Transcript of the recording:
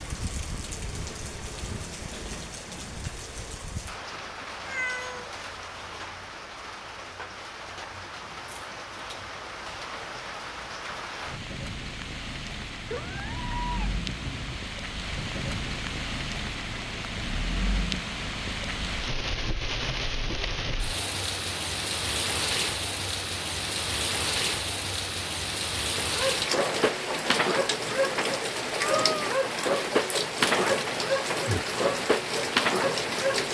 (no speech)